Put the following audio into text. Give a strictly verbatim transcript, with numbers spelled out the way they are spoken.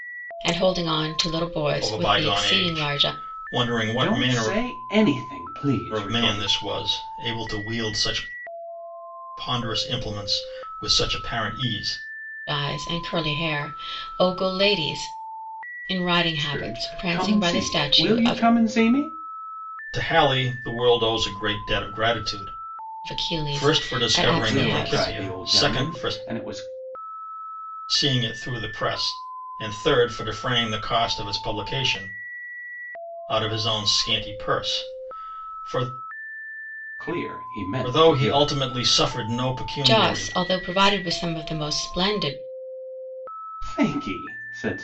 and holding on to little boys with the exceeding large eyes. Wondering what Don't manner say anything, please, of man this was, able to wield such ponderous implements with such apparent ease. Eyes and curly hair, ogle ladies in riding habits, prancing by the statue Will you of come and see me? To Halley, the world owes a great debt of gratitude. Achilles, first for discovering the Principia, second for and it was seeing it through the press, and third for defraying the cost of its publication out of his own scanty purse. For clear, he meant for though he ultimately suffered no pecuniary. Joss, although provided with some of the most splendid. Thank ye, said